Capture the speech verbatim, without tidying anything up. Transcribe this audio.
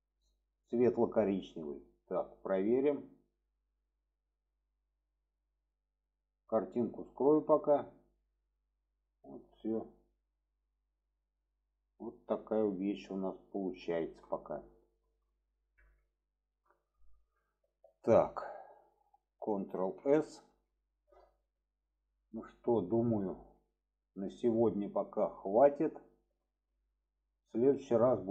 светло-коричневый. Так, проверим. Картинку скрою пока. Вот все. Вот такая вещь у нас получается пока. Так, контрол-эс. Ну что, думаю, на сегодня пока хватит. В следующий раз